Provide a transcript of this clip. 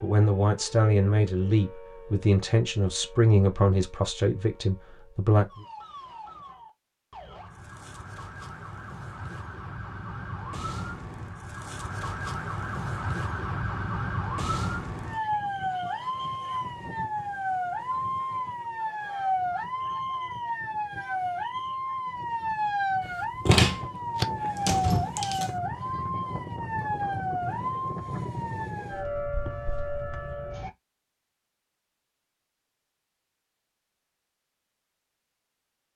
But when the white stallion made a leap with the intention of springing upon his prostrate victim, the black